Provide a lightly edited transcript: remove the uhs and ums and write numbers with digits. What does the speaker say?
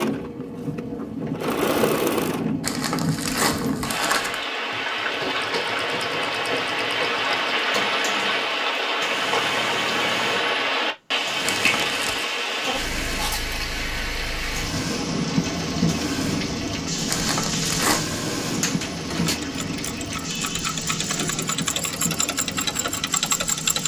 (no speech)